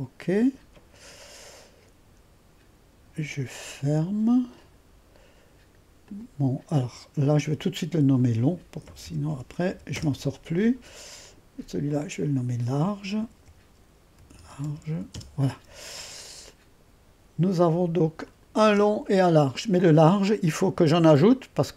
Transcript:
OK. Je ferme. Bon, alors là, je vais tout de suite le nommer long, sinon après, je m'en sors plus. Celui-là, je vais le nommer large. Large, voilà. Nous avons donc un long et un large. Mais le large, il faut que j'en ajoute, parce